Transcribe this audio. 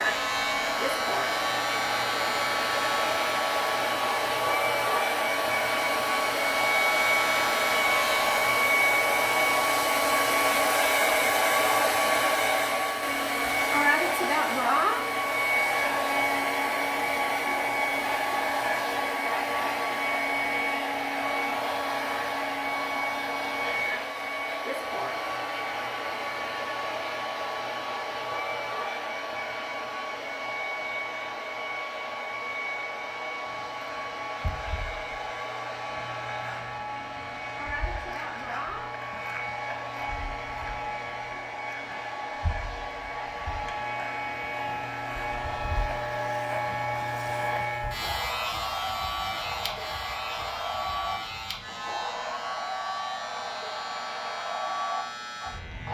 (no speech)